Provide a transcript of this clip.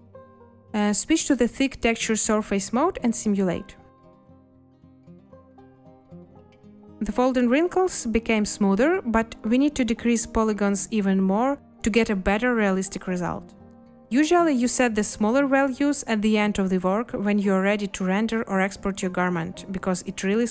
Switch to the thick texture surface mode and simulate. The fold and wrinkles became smoother, but we need to decrease polygons even more to get a better realistic result. Usually you set the smaller values at the end of the work when you are ready to render or export your garment, because it really